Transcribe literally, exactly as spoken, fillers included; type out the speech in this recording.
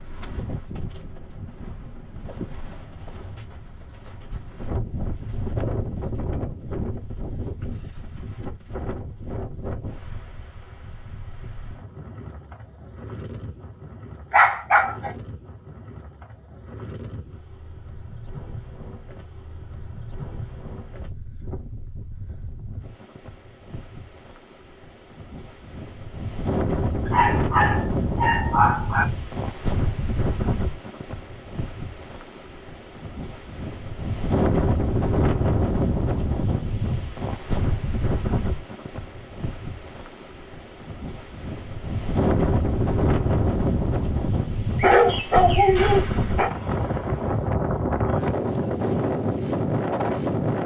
(no speech)